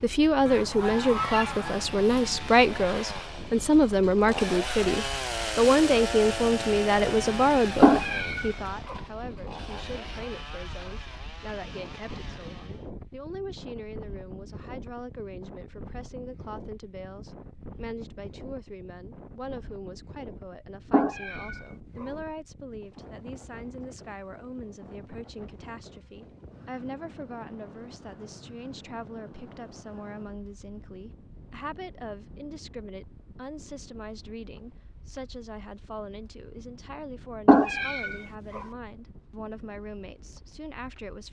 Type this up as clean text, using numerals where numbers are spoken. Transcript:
The few others who measured cloth with us were nice, bright girls, and some of them remarkably pretty. But one day he informed me that it was a borrowed book. He thought, however, he should claim it for his own, now that he had kept it so long. The only machinery in the room was a hydraulic arrangement for pressing the cloth into bales, managed by 2 or 3 men, one of whom was quite a poet and a fine singer also. The Millerites believed that these signs in the sky were omens of the approaching catastrophe. I have never forgotten a verse that this strange traveler picked up somewhere among the Zincli. A habit of indiscriminate, unsystemized reading, such as I had fallen into, is entirely foreign to the scholarly habit of mind of one of my roommates. Soon after it was